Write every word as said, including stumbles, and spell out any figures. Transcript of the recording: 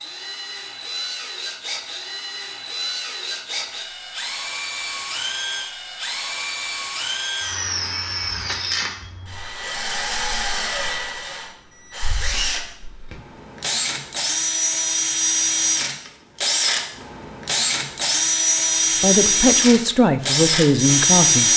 By the perpetual strife of opposing classes.